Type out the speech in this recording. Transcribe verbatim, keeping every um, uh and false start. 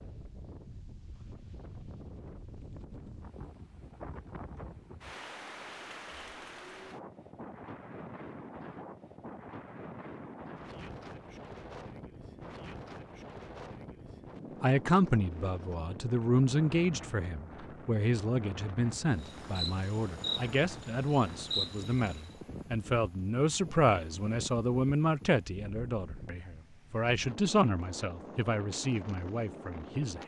I accompanied Bavois to the rooms engaged for him, where his luggage had been sent by my order. I guessed at once what was the matter, and felt no surprise when I saw the woman Marchetti and her daughter, for I should dishonor myself if I received my wife from his hand.